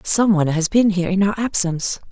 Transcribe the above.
Someone has been here in our absence.